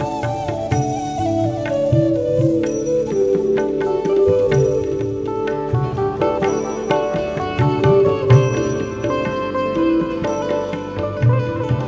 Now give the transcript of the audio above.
(no speech)